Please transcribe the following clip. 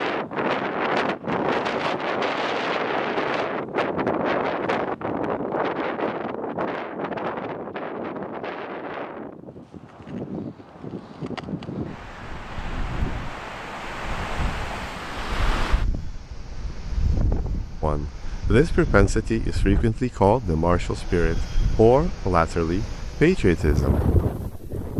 This propensity is frequently called the martial spirit, or, laterally, patriotism.